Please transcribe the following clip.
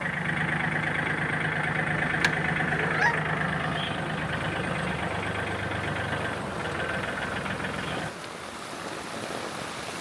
(no speech)